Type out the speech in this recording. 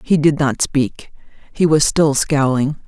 He did not speak. He was still scowling.